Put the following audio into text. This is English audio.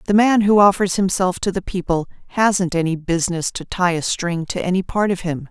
The man who offers himself to the people hasn't any business to tie a string to any part of him.